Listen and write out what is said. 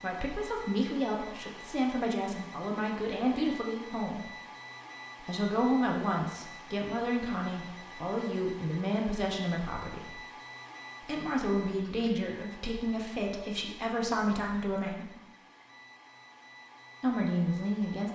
So I picked myself meekly up, shook the sand from my dress, and followed my good aunt dutifully home. I shall go home at once, get Mother and Connie, follow you, and demand possession of my property. Aunt Martha would be in danger of taking a fit if she ever saw me talking to a man." Elmerdine was leaning against